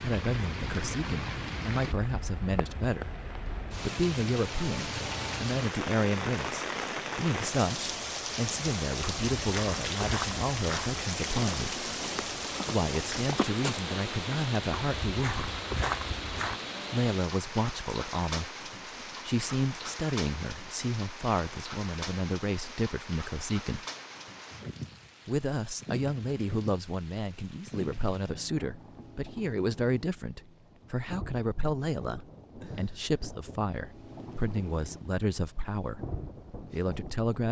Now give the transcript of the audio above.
Had I been one of the Corsican, I might perhaps have managed better; but being a European, a man of the Aryan race, being such, and sitting there with a beautiful Laura lavishing all her affections upon me, why, it stands to reason that I could not have a heart to win her. Layelah was watchful of Almah. She seemed studying her to see how far this woman of another race differed from the Kosekin. With us, a young lady who loves one man can easily repel another suitor, but here it was very different, for how could I repel Layelah? And ships of fire. Printing was letters of power. The electric telegraph